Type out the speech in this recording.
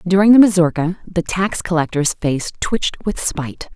During the mazurka, the tax collector's face twitched with spite.